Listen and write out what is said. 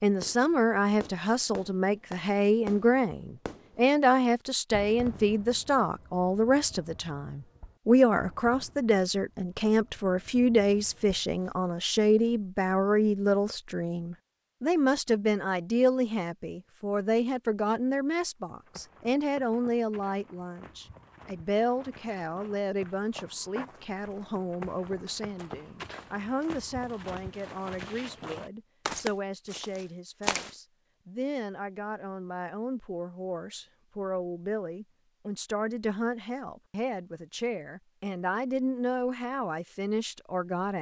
In the summer, I have to hustle to make the hay and grain, and I have to stay and feed the stock all the rest of the time. We are across the desert and camped for a few days fishing on a shady, bowery little stream. They must have been ideally happy, for they had forgotten their mess box and had only a light lunch. A belled cow led a bunch of sleek cattle home over the sand dune. I hung the saddle blanket on a greasewood so as to shade his face. Then I got on my own poor horse, poor old Billy, and started to hunt help, head with a chair, and I didn't know how I finished or got out.